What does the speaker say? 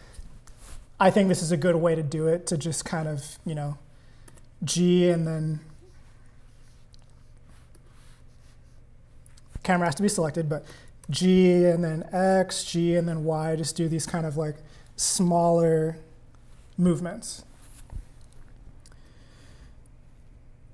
I think this is a good way to do it, to just kind of, you know, G, and then camera has to be selected, but G and then X, G and then Y, just do these kind of like smaller movements.